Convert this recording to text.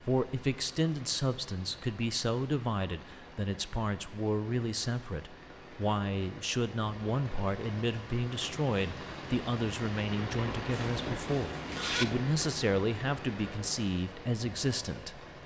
For if extended substance could be so divided that its parts were really separate, why should not one part admit of being destroyed, the others remaining joined together as before? It would necessarily have to be conceived as existent.